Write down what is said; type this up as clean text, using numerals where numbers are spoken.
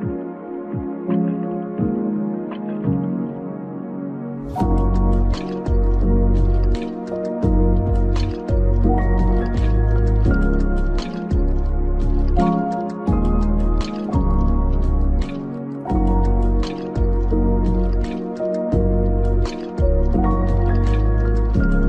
(no speech)